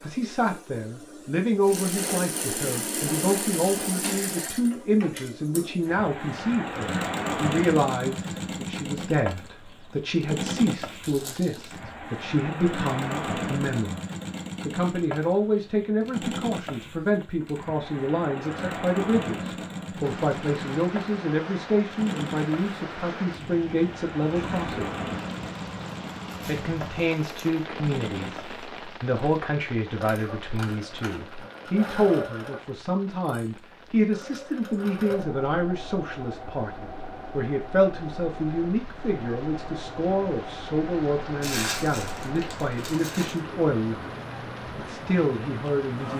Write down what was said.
As he sat there, living over his life with her and evoking ultimately the two images in which he now conceived her, he realized that she was dead, that she had ceased to exist, that she had become a memory. The company had always taken every precaution to prevent people crossing the lines except by the bridges, both by placing notices in every station and by the use of parking spring gates at level crossings. It contains two communities, and the whole country is divided between these two. He told her that for some time he had assisted at the meetings of an Irish Socialist Party, where he had felt himself a unique figure amidst a score of sober workmen in a garret lit by an inefficient oil lamp. But still he heard in his